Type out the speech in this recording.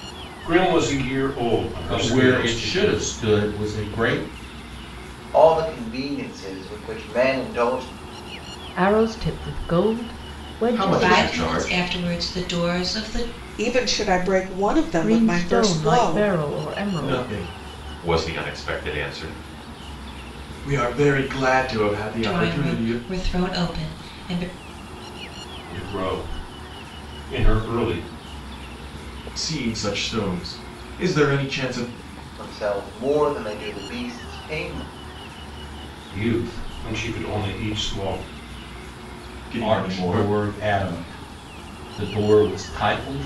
Grill was a year old. But where it should have stood was a great. All the conveniences with which men indulge. Arrows tipped with gold. How much 5 minutes afterwards, the doors of the... Even should I break one of them with my first blow? Like beryl or emerald. Nothing, was the unexpected answer. We are very glad to have had the opportunity of... were thrown open and... to grow. In her early... Seeing such stones, is there any chance of... themselves more than they do the beasts king? Youth, when she could only eat small... Arch, the word Adam. The door was tightly